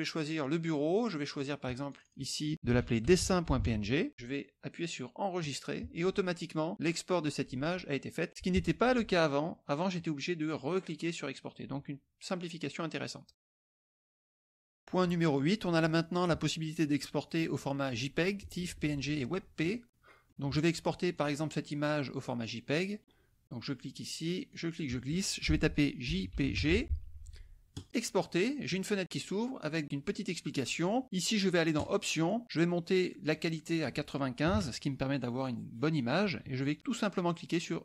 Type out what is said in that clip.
vais choisir le bureau, je vais choisir par exemple ici de l'appeler dessin.png, je vais appuyer sur enregistrer et automatiquement l'export de cette image a été fait, ce qui n'était pas le cas avant. Avant j'étais obligé de recliquer sur exporter, donc une simplification intéressante. Point numéro 8, on a là maintenant la possibilité d'exporter au format JPEG, TIFF, PNG et WebP. Donc je vais exporter par exemple cette image au format JPEG. Donc je clique ici, je clique, je glisse, je vais taper JPG, exporter, j'ai une fenêtre qui s'ouvre avec une petite explication. Ici je vais aller dans Options, je vais monter la qualité à 95, ce qui me permet d'avoir une bonne image, et je vais tout simplement cliquer sur